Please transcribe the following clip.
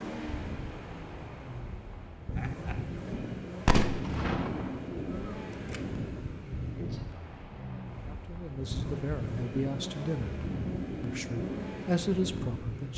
This is the Baron will be asked to dinner, as it is proper that